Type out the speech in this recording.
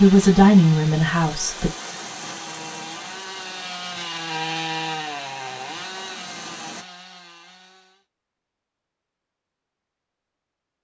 There was a dining room in a house.